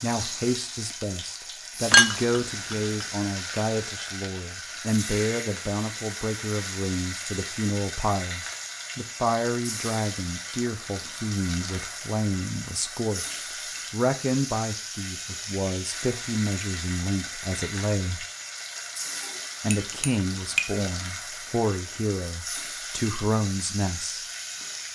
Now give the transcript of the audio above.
Now haste is best, that we go to gaze on our Gaietish Lord, and bear the bountiful breaker of rings to the funeral pyre. The fiery dragon, fearful fiend with flame, was scorched. Reckoned by Theseus was 50 measures in length as it lay. And a king was born, hoary hero, to Hrone's nest.